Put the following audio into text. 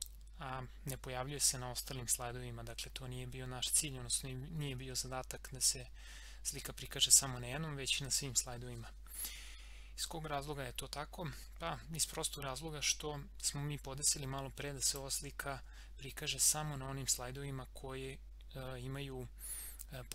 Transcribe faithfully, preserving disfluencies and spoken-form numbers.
a ne pojavljuje se na ostalim slajdovima. Dakle, to nije bio naš cilj, odnosno nije bio zadatak da se slika prikaže samo na jednom, već i na svim slajdovima. Iz kog razloga je to tako? Pa iz prostog razloga što smo mi podesili malo pre da se ova slika prikaže samo na onim slajdovima koji imaju